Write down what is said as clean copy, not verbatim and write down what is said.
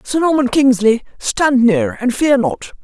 Sir Norman Kingsley, stand near and fear not.